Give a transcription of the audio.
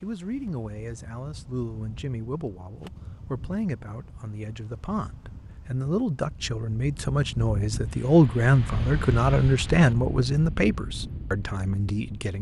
He was reading away as Alice, Lulu, and Jimmy Wibblewobble were playing about on the edge of the pond, and the little duck children made so much noise that the old grandfather could not understand what was in the papers. Hard time indeed getting